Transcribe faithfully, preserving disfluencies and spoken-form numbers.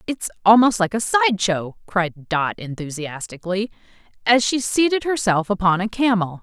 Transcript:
It's almost like a sideshow," cried Dot enthusiastically, as she seated herself upon a camel.